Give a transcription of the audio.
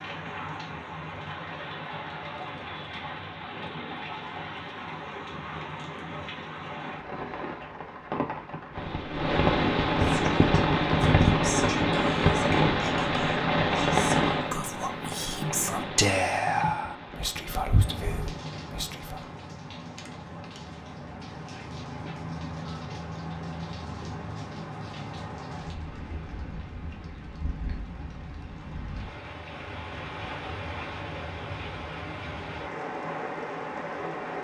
Mystery follows the view. Mystery follows.